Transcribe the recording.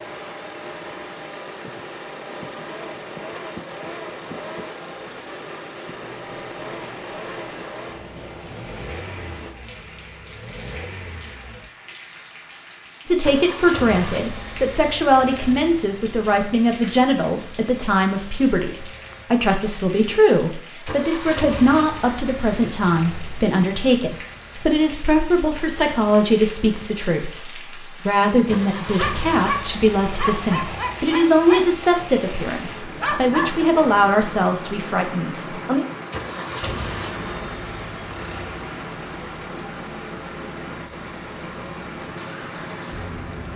To take it for granted that sexuality commences with the ripening of the genitals at the time of puberty. I trust this will be true, but this work has not, up to the present time, been undertaken. But it is preferable for psychology to speak the truth, rather than that this task should be left to the cynic. But it is only a deceptive appearance, by which we have allowed ourselves to be frightened.